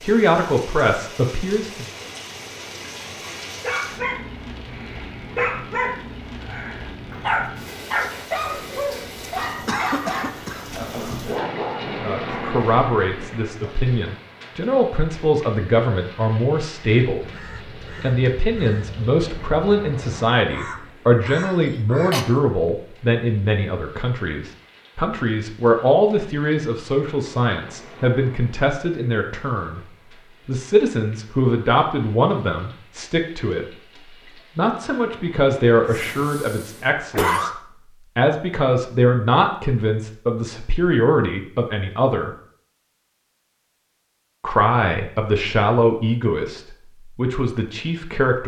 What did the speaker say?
Periodical press appears to... corroborates this opinion. General principles of the government are more stable, and the opinions most prevalent in society are generally more durable than in many other countries. Countries where all the theories of social science have been contested in their turn. The citizens who have adopted one of them stick to it, not so much because they are assured of its excellence, as because they are not convinced of the superiority of any other. Cry of the shallow egoist, which was the chief characteristic